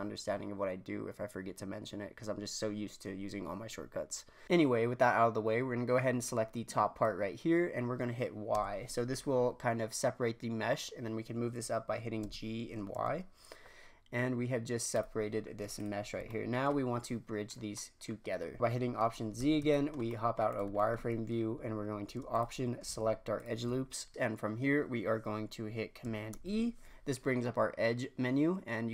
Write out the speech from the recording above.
understanding of what I do if I forget to mention it, because I'm just so used to using all my shortcuts. Anyway, with that out of the way, we're going to go ahead and select the top part right here, and we're going to hit Y. So this will kind of separate the mesh, and then we can move this up by hitting G and Y. And we have just separated this mesh right here. Now we want to bridge these together. By hitting Option Z again, we hop out a wireframe view, and we're going to Option select our edge loops. And from here, we are going to hit Command E. This brings up our edge menu, and